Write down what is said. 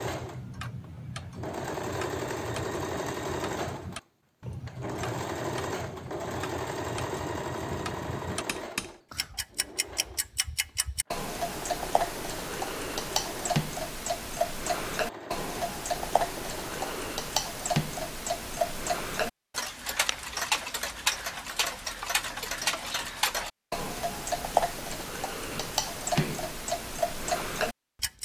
(no speech)